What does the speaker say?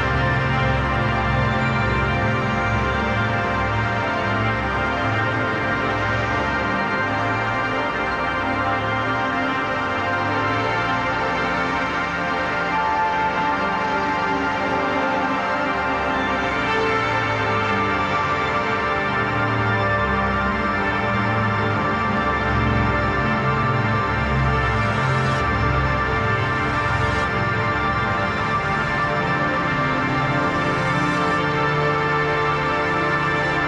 (no speech)